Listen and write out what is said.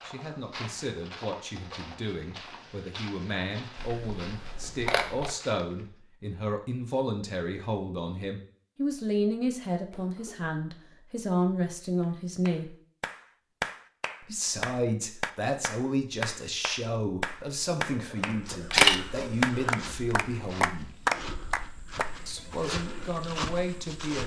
She had not considered what she had been doing, whether he were man or woman, stick or stone, in her involuntary hold on him. He was leaning his head upon his hand, his arm resting on his knee. Besides, that's only just a show of something for you to do that you needn't feel beholden. Wasn't gone away to be a